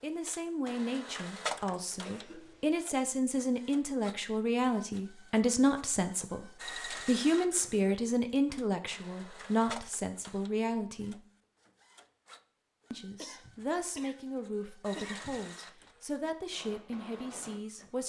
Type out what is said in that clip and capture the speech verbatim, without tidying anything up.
In the same way, nature, also, in its essence is an intellectual reality, and is not sensible. The human spirit is an intellectual, not sensible reality. Thus making a roof over the hold, so that the ship in heavy seas was